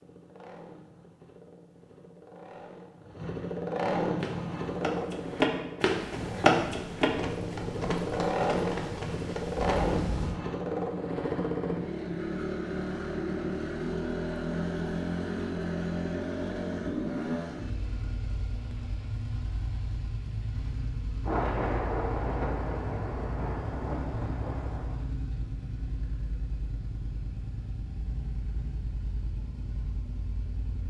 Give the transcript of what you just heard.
(no speech)